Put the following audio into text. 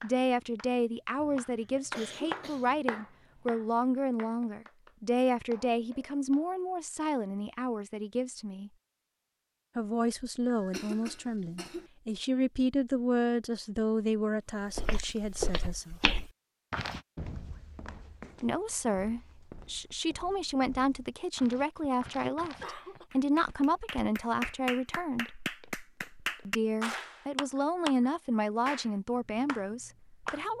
Day after day, the hours that he gives to his hateful writing grow longer and longer. Day after day, he becomes more and more silent in the hours that he gives to me. Her voice was low and almost trembling, and she repeated the words as though they were a task which she had set herself. No, sir. She told me she went down to the kitchen directly after I left, and did not come up again until after I returned. Dear, it was lonely enough in my lodging in Thorpe Ambrose, but how